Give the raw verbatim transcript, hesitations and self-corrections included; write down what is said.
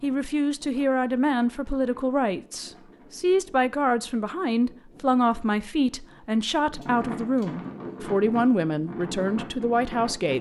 He refused to hear our demand for political rights. Seized by guards from behind, flung off my feet, and shot out of the room. Forty-one women returned to the White House gate